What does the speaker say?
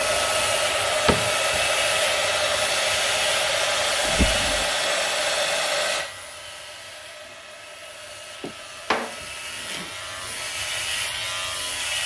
(no speech)